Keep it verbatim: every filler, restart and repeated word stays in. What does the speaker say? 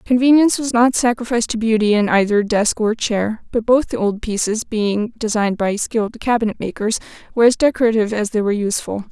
Convenience was not sacrificed to beauty in either desk or chair, but both the old pieces, being designed by skilled cabinet makers, were as decorative as they were useful.